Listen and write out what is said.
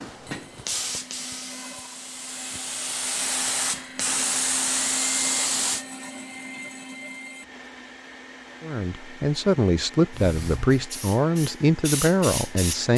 And suddenly slipped out of the priest's arms into the barrel and sank